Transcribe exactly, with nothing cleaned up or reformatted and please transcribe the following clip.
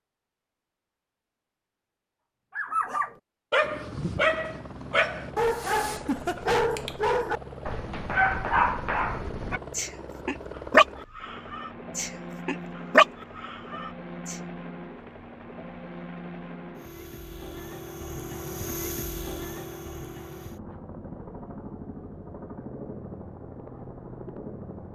(no speech)